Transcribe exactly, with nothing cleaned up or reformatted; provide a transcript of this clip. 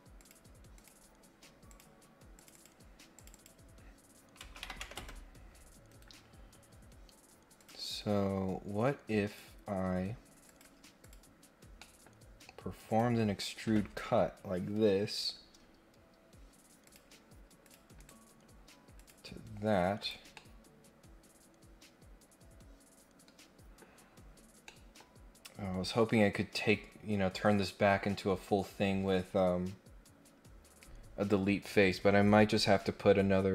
So what if I performed an extrude cut like this to that, I was hoping I could take, you know, turn this back into a full thing with um, a delete face, but I might just have to put another